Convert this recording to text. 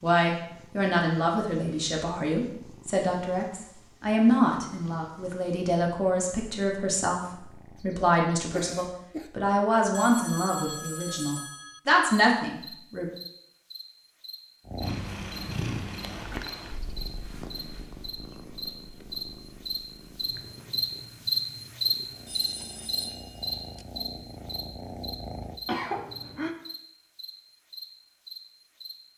"Why, you are not in love with her ladyship, are you?" said Dr. X. "I am not in love with Lady Delacour's picture of herself," replied Mr. Percival, "but I was once in love with the original." "That's nothing,"